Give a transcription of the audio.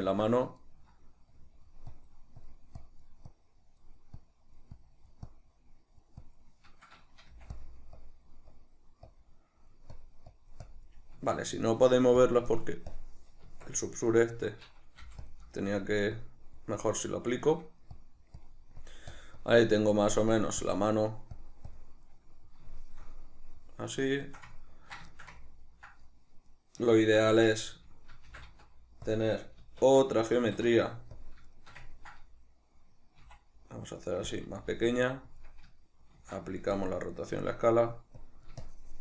la mano. Vale, si no podéis moverlo es porque el subsur tenía que... Mejor si lo aplico. Ahí tengo más o menos la mano. Así. Lo ideal es tener otra geometría. Vamos a hacer así, más pequeña. Aplicamos la rotación, la escala.